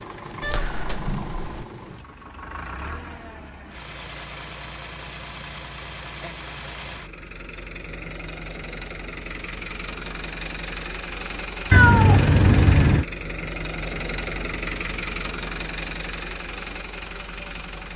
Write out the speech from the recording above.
(no speech)